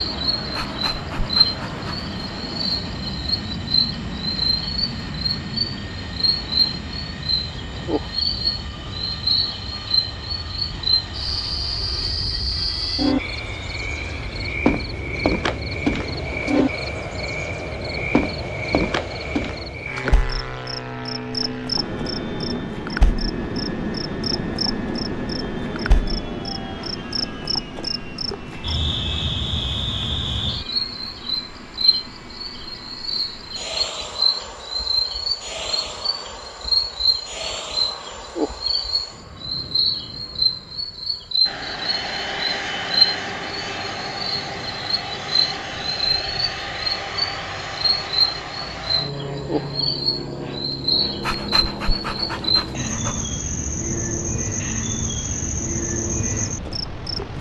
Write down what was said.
(no speech)